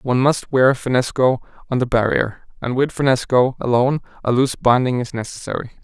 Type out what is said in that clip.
one must wear Finessgo on the barrier, and with Finessgo alone, a loose binding is necessary.